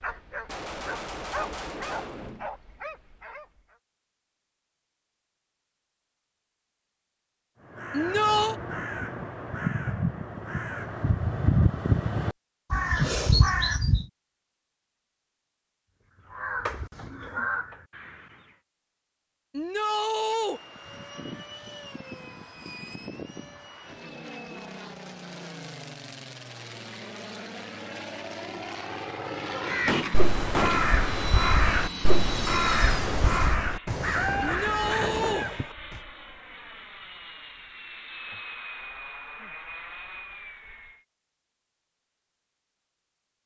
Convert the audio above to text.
No! No!